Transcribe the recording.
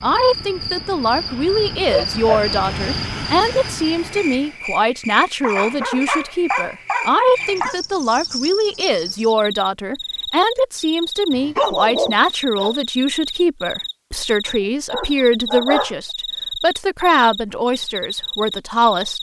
I think that the lark really is your daughter, and it seems to me quite natural that you should keep her. I think that the lark really is your daughter, and it seems to me quite natural that you should keep her. Lobster trees appeared the richest, but the crab and oysters were the tallest.